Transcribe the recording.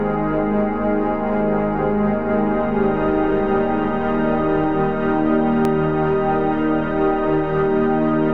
(no speech)